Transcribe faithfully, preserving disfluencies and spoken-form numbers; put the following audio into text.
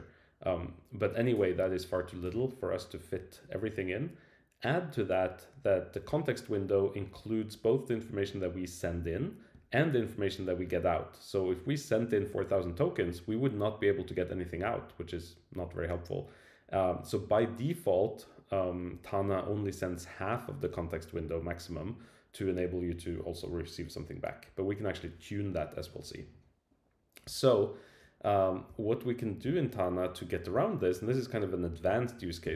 Um, but anyway, that is far too little for us to fit everything in. Add to that that the context window includes both the information that we send in and the information that we get out. So if we sent in four thousand tokens, we would not be able to get anything out, which is not very helpful. Um, so by default, um, Tana only sends half of the context window maximum to enable you to also receive something back. But we can actually tune that, as we'll see. So um, what we can do in Tana to get around this, and this is kind of an advanced use case,